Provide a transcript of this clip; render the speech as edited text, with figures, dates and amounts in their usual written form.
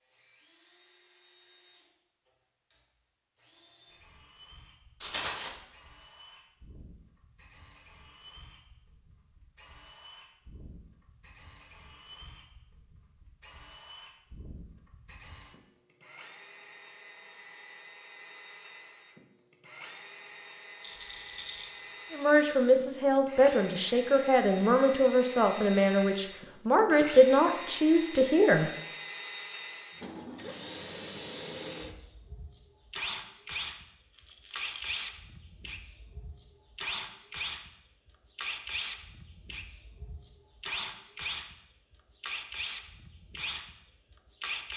Emerged from Mrs. Hale's bedroom to shake her head and murmur to herself in a manner which Margaret did not choose to hear.